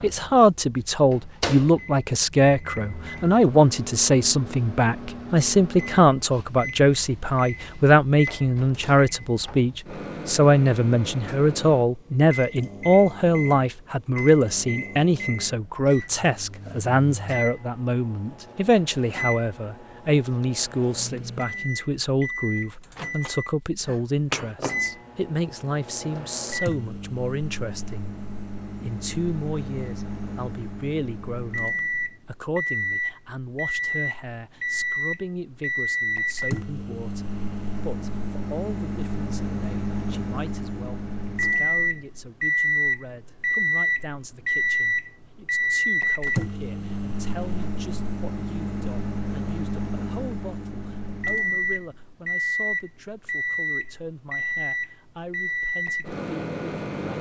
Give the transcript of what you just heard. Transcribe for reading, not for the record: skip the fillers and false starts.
It's hard to be told you look like a scarecrow, and I wanted to say something back. I simply can't talk about Josie Pye without making an uncharitable speech, so I never mentioned her at all. Never in all her life had Marilla seen anything so grotesque as Anne's hair at that moment. Eventually, however, Avonlea School slipped back into its old groove and took up its old interests. It makes life seem so much more interesting. In 2 more years, I'll be really grown up. Accordingly, Anne washed her hair, scrubbing it vigorously with soap and water. But for all the difference it made, she might as well have been scouring its original red. Come right down to the kitchen. It's too cold up here, and tell me just what you've done. I used up the whole bottle. Oh, Marilla, when I saw the dreadful colour it turned my hair, I repented of being with you.